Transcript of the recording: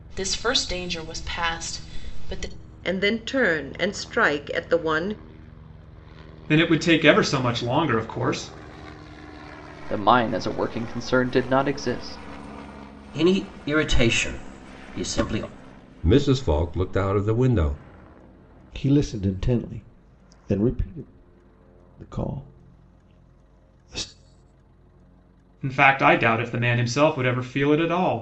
This first danger was past, but and then turn and strike at the one. Then it would take ever so much longer, of course. The mine as a working concern did not exist. Any irritation is simply... Mrs. Falk looked out of the window. He listened intently, then repeated the call. In fact, I doubt if the man himself would ever feel it at all.